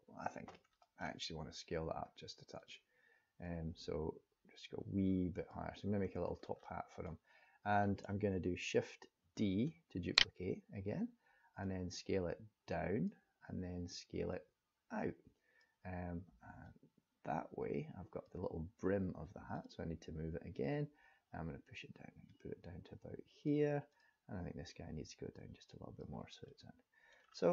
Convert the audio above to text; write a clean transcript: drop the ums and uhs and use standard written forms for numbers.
I think I actually want to scale that up just a touch. So just go a wee bit higher. So I'm going to make a little top hat for him. And I'm going to do Shift D to duplicate again, and then scale it down, and then scale it out. And that way I've got the little brim of the hat, so I need to move it again. I'm going to push it down and put it down to about here, and I think this guy needs to go down just a little bit more so it's in. So